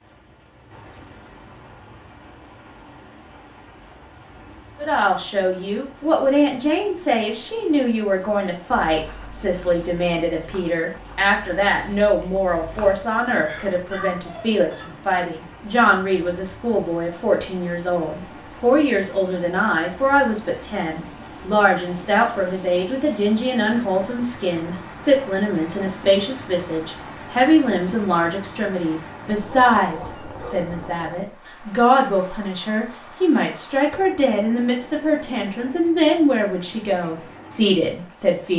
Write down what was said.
But I'll show you. What would Aunt Jane say if she knew you were going to fight?" Cicely demanded of Peter. After that, no moral force on earth could have prevented Felix from fighting. John Reed was a schoolboy of 14 years old, 4 years older than I, for I was but 10, large and stout for his age, with a dingy and unwholesome skin, thick lineaments, and a spacious visage, heavy limbs, and large extremities. "Besides," said Miss Abbott, "God will punish her. He might strike her dead in the midst of her tantrums, and then where would she go?" "Seated," said Felix.